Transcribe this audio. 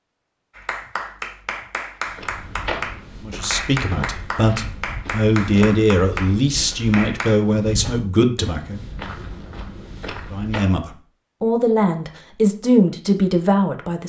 What you speak about? But, oh dear, dear, at least you might go where they smoke good tobacco. Good bye, dear mother. All the land is doomed to be devoured by the